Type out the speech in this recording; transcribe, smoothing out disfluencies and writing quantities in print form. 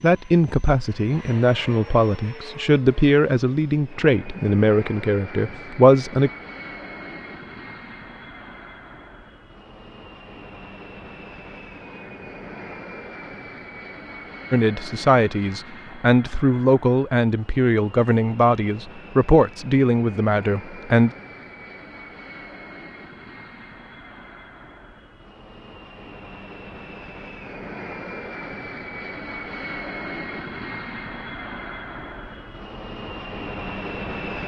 That incapacity in national politics should appear as a leading trait in American character was an learned societies, and through local and imperial governing bodies, reports dealing with the matter, and